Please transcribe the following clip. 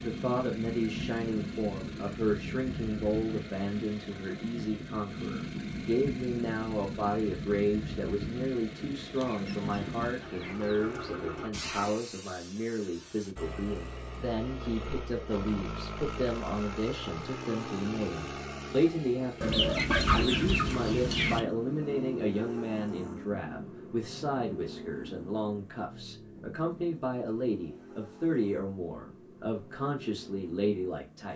The thought of Nedi's shining form, of her shrinking gold abandoned to her easy conqueror, gave me now a body of rage that was nearly too strong for my heart and nerves and the tense powers of my merely physical being. Then he picked up the leaves, put them on a dish, and took them to the maid. Late in the afternoon, I reduced my list by eliminating a young man in drab, with side whiskers and long cuffs, accompanied by a lady of 30 or more, of consciously ladylike type.